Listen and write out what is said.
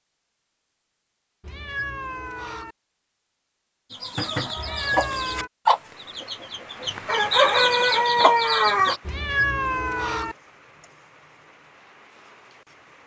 (no speech)